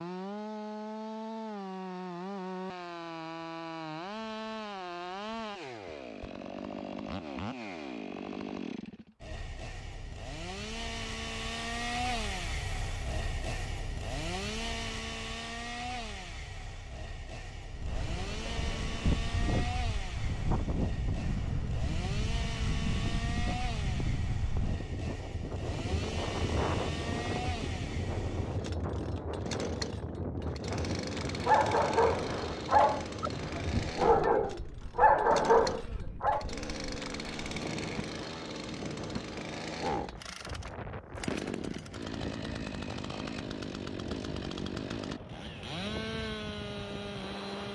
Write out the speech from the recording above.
(no speech)